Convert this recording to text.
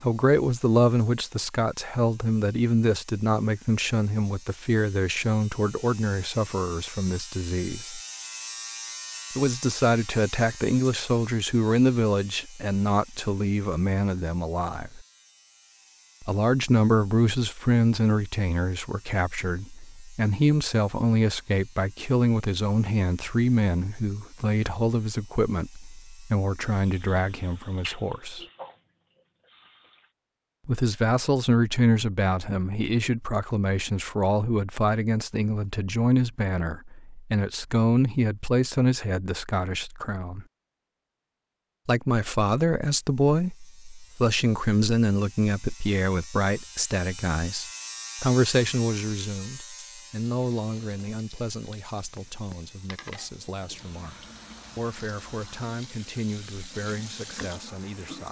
How great was the love in which the Scots held him that even this did not make them shun him with the fear that is shown toward ordinary sufferers from this disease. It was decided to attack the English soldiers who were in the village and not to leave a man of them alive. A large number of Bruce's friends and retainers were captured, and he himself only escaped by killing with his own hand 3 men who laid hold of his equipment and were trying to drag him from his horse. With his vassals and retainers about him, he issued proclamations for all who would fight against England to join his banner, and at Scone he had placed on his head the Scottish crown. "Like my father?" asked the boy, flushing crimson and looking up at Pierre with bright, ecstatic eyes. Conversation was resumed, and no longer in the unpleasantly hostile tones of Nicholas's last remark. Warfare for a time continued with varying success on either side.